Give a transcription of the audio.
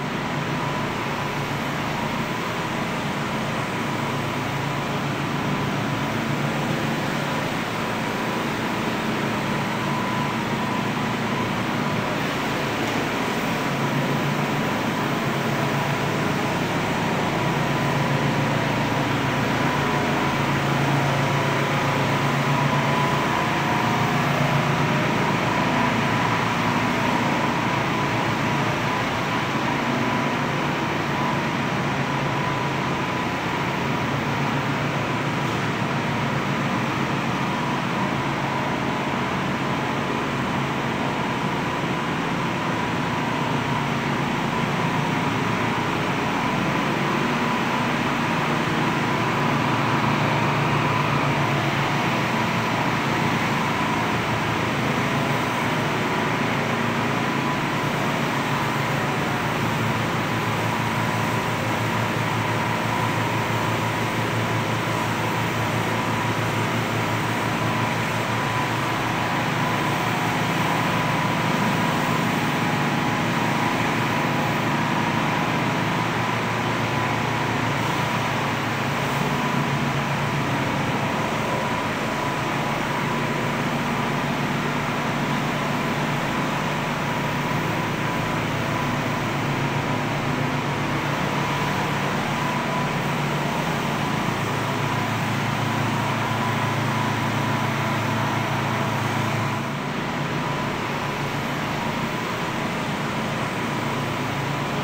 (no speech)